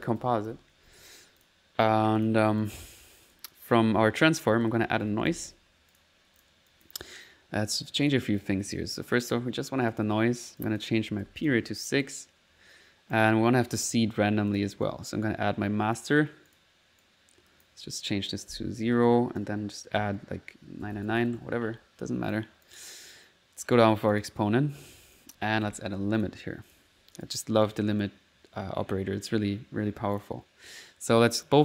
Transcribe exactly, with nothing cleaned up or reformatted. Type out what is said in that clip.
composite. And um, from our transform, I'm going to add a noise. Let's change a few things here. So first off, we just want to have the noise. I'm going to change my period to six. And we want to have the seed randomly as well. So I'm going to add my master. Let's just change this to zero and then just add like nine nine nine, whatever, doesn't matter. Let's go down with our exponent and let's add a limit here. I just love the limit uh, operator. It's really, really powerful. So let's both